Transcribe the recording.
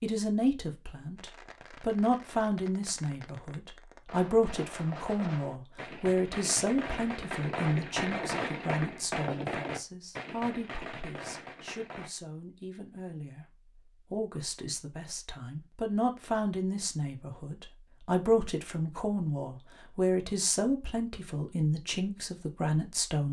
It is a native plant, but not found in this neighbourhood. I brought it from Cornwall, where it is so plentiful in the chinks of the granite stone faces. Hardy poppies should be sown even earlier. August is the best time, but not found in this neighbourhood. I brought it from Cornwall, where it is so plentiful in the chinks of the granite stone